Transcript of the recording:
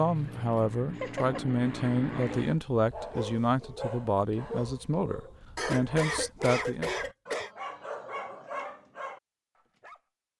Some, however, tried to maintain that the intellect is united to the body as its motor, and hence that the